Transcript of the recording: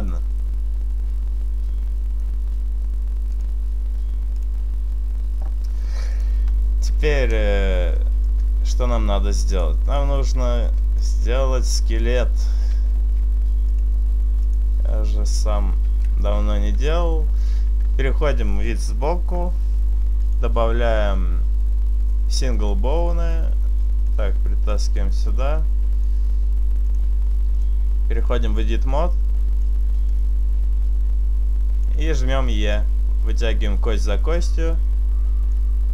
Теперь, что нам надо сделать? Нам нужно сделать скелет. Я же сам давно не делал. Переходим в вид сбоку. Добавляем синглбоуны. Так, притаскиваем сюда. Переходим в Edit Mode. И жмем E. Вытягиваем кость за костью.